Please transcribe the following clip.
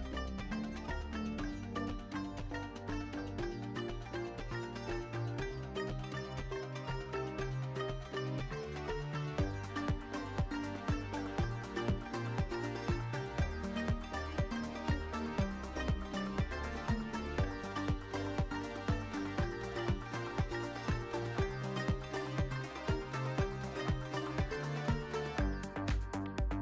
(no speech)